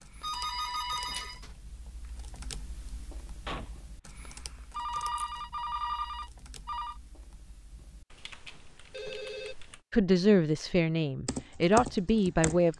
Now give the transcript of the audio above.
Could deserve this fair name. It ought to be by way of